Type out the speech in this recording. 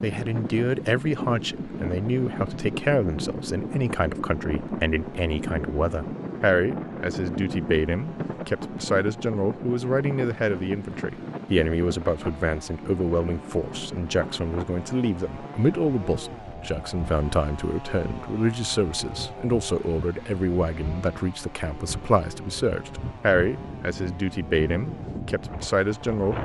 They had endured every hardship, and they knew how to take care of themselves in any kind of country and in any kind of weather. Harry, as his duty bade him, kept beside his general, who was riding near the head of the infantry. The enemy was about to advance in overwhelming force, and Jackson was going to leave them. Amid all the bustle, Jackson found time to attend religious services, and also ordered every wagon that reached the camp with supplies to be searched. Harry, as his duty bade him, kept beside his general,